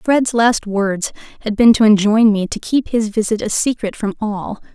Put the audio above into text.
Fred's last words had been to enjoin me to keep his visit a secret from all,